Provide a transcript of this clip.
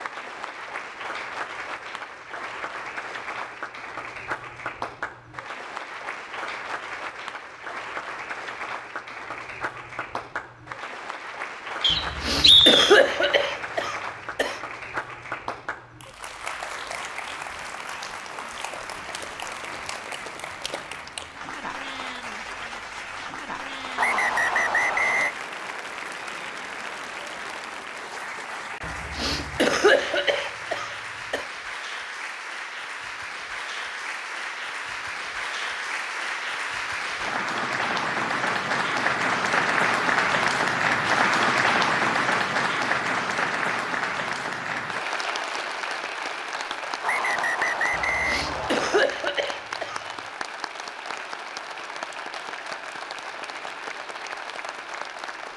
(no speech)